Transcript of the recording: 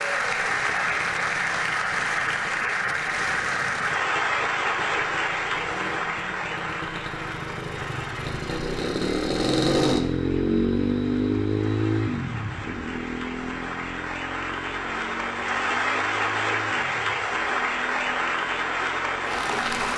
(no speech)